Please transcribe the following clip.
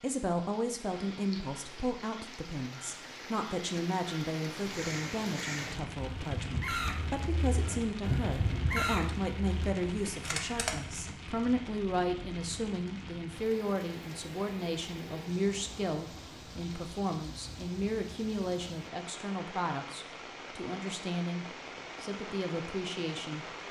Isabel always felt an impulse to pull out the pins, not that she imagined they inflicted any damage on the tough old parchment, but because it seemed to her aunt might make better use of her sharpness. Permanently right in assuming the inferiority and subordination of mere skill in performance, a mere accumulation of external products, to understanding, sympathy of appreciation,